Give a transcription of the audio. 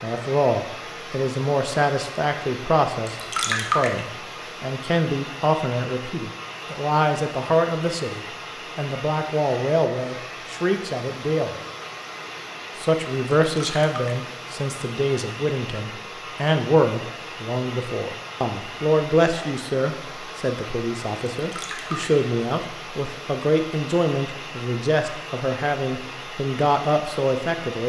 After all, it is a more satisfactory process than play, and can be oftener repeated. It lies at the heart of the city, and the Blackwall Railway shrieks at it daily. Such reverses have been since the days of Whittington, and were long before. Lord bless you, sir, said the police officer, who showed me out, with a great enjoyment of the jest of her having been got up so effectively.